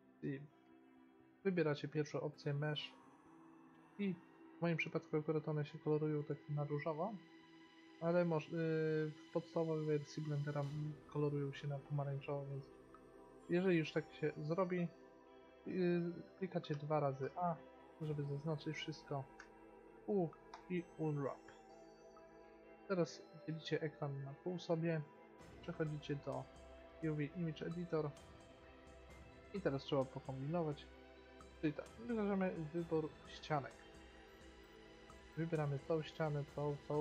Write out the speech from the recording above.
I wybieracie pierwszą opcję Mesh i w moim przypadku akurat one się kolorują tak na różowo, ale w podstawowej wersji Blendera kolorują się na pomarańczowo, więc jeżeli już tak się zrobi, klikacie 2 razy A, żeby zaznaczyć wszystko, U i Unwrap. Teraz dzielicie ekran na pół sobie, przechodzicie do UV Image Editor i teraz trzeba pokombinować. Czyli tak, wybierzemy wybór ścianek. Wybieramy tą ścianę, tą,